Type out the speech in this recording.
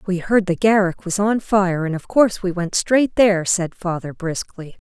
We heard the garrick was on fire and of course we went straight there, said Father briskly.